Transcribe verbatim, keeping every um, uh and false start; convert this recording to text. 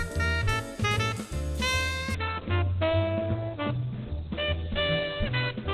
(no speech)